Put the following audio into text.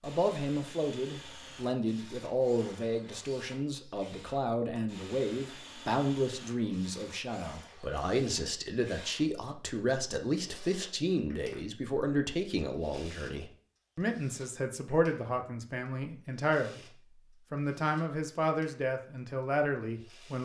Above him floated, blended with all the vague distortions of the cloud and the wave, boundless dreams of shadow. But I insisted that she ought to rest at least 15 days before undertaking a long journey. Remittances had supported the Hawkins family entirely, from the time of his father's death until latterly, when